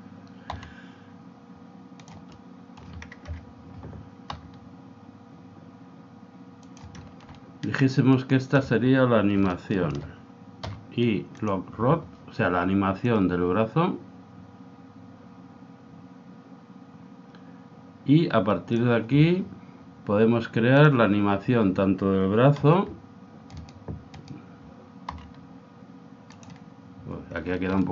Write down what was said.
Dijésemos que esta sería la animación y lock rod, o sea, la animación del brazo, y a partir de aquí podemos crear la animación tanto del brazo, aquí ha quedado un poco